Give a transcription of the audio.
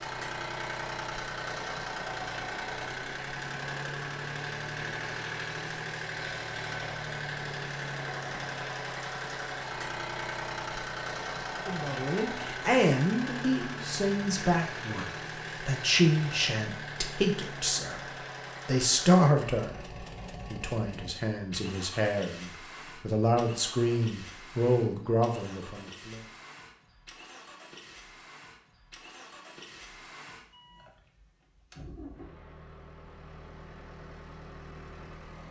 And he sends back word that she shan't take it, sir. They starved her. He twined his hands in his hair and, with a loud scream, rolled groveling upon the floor.